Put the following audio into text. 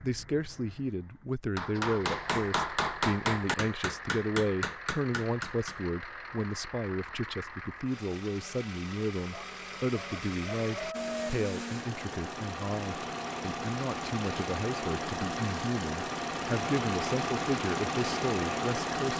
They scarcely heeded whither they rode at first, being only anxious to get away, turning once westward, when the spire of Chichester Cathedral rose suddenly near them, out of the dewy night, pale and intricate and high, and not too much of a household to be inhuman, have given the central figure of this story less personal